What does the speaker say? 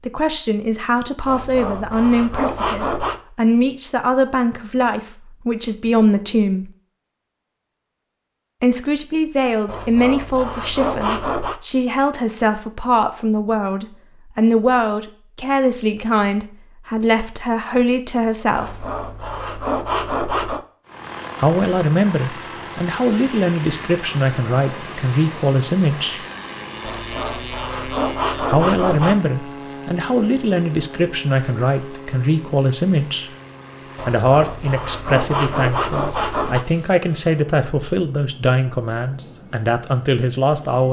The question is how to pass over the unknown precipice and reach the other bank of life, which is beyond the tomb. Inscrutably veiled in many folds of chiffon, she held herself apart from the world, and the world, carelessly kind, had left her wholly to herself. How well I remember it, and how little any description I can write can recall its image. How well I remember it, and how little any description I can write can recall its image. And a heart inexpressibly thankful, I think I can say that I fulfilled those dying commands, and that until his last hour